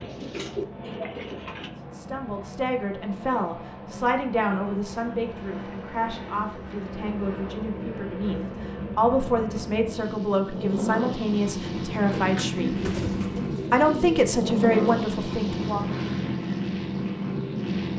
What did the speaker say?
Stumbled, staggered, and fell, sliding down over the sun-baked roof and crashing off it through the tangle of Virginia creeper beneath, all before the dismayed circle below could give a simultaneous, terrified shriek. I don't think it such a very wonderful thing to walk.